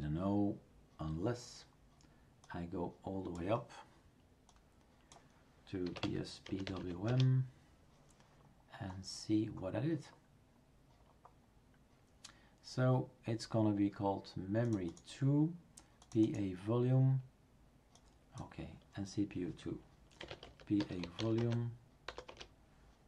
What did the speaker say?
No, unless I go all the way up to PSPWM and see what I did. So it's gonna be called memory 2, PA volume, okay, and CPU 2, PA volume